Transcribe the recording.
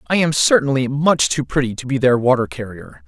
I am certainly much too pretty to be their water carrier.